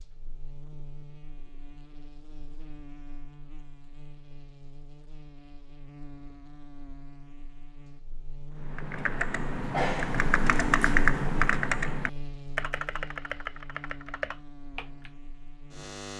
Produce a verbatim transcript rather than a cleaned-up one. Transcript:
(no speech)